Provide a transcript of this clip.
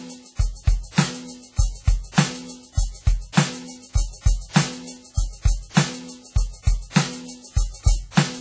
(no speech)